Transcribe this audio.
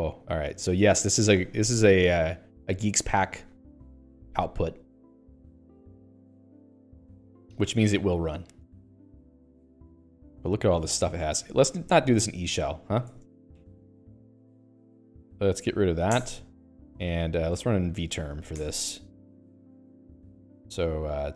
Oh, all right. So yes, this is a Geeks Pack output, which means it will run. But look at all this stuff it has. Let's not do this in eShell, huh? Let's get rid of that. And let's run in vterm for this. So